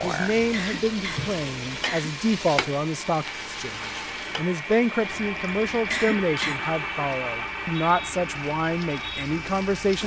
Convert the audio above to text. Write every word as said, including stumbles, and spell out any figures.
His name had been proclaimed as a defaulter on the stock exchange, and his bankruptcy and commercial extermination had followed. Could not such wine make any conversation